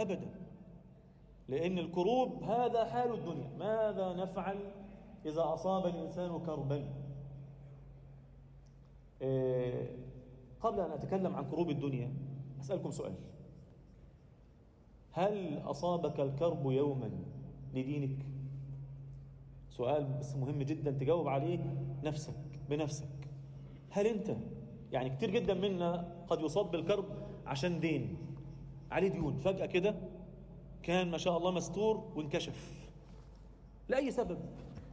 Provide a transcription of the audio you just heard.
أبدا، لأن الكروب هذا حال الدنيا. ماذا نفعل إذا أصاب الإنسان كربا؟ قبل أن أتكلم عن كروب الدنيا أسألكم سؤال: هل أصابك الكرب يوما لدينك؟ سؤال بس مهم جدا تجاوب عليه بنفسك. هل أنت، يعني كتير جدا منا قد يصاب بالكرب عشان دين عليه ديون، فجأة كده كان ما شاء الله مستور وانكشف لأي سبب،